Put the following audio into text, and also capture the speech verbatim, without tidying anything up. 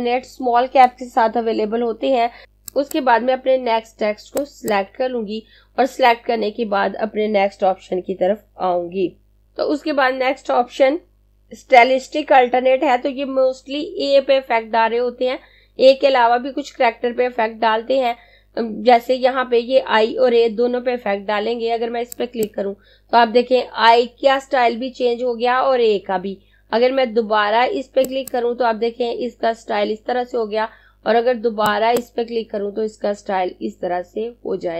Net small cap के साथ available होते हैं। उसके बाद मैं अपने नेक्स्ट टेक्स्ट को सिलेक्ट कर लूंगी और सिलेक्ट करने के बाद अपने नेक्स्ट ऑप्शन की तरफ आऊंगी। तो उसके बाद नेक्स्ट ऑप्शन स्टाइलिस्टिक अल्टरनेट है। तो ये मोस्टली ए पे इफेक्ट डाल रहे होते हैं, ए के अलावा भी कुछ करैक्टर पे इफेक्ट डालते हैं। जैसे यहाँ पे ये आई और ए दोनों पे इफेक्ट डालेंगे। अगर मैं इस पे क्लिक करूं तो आप देखें आई का स्टाइल भी चेंज हो गया और ए का भी। अगर मैं दोबारा इस पे क्लिक करूं तो आप देखें इसका स्टाइल इस तरह से हो गया और अगर दोबारा इस पे क्लिक करूं तो इसका स्टाइल इस तरह से हो जाए।